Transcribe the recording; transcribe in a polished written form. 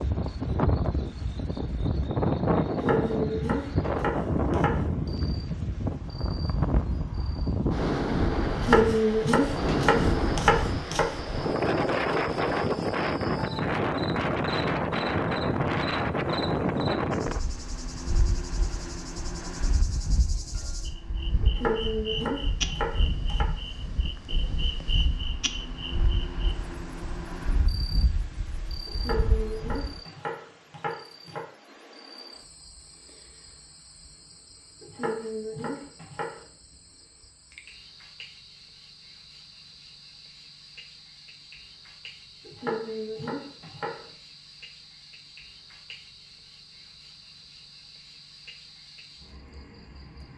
(no speech)